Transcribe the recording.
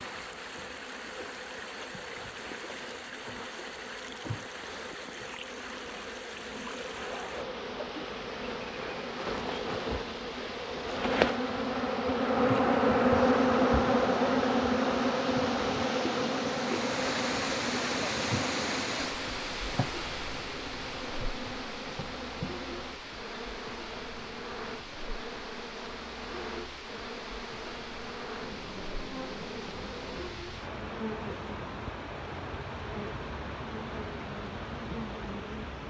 (no speech)